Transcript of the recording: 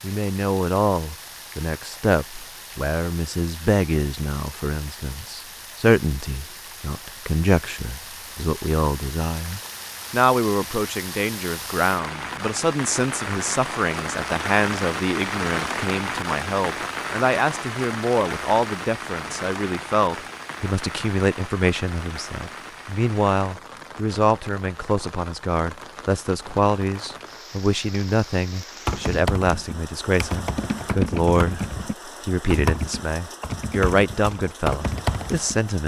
We may know it all. The next step, where Mrs. Begg is now, for instance. Certainty, not conjecture, is what we all desire. Now we were approaching dangerous ground, but a sudden sense of his sufferings at the hands of the ignorant came to my help, and I asked to hear more with all the deference I really felt. He must accumulate information of himself. Meanwhile, he resolved to remain close upon his guard, lest those qualities, of which he knew nothing, should everlastingly disgrace him. Good Lord, he repeated in dismay. You're a right dumb good fellow. This sentiment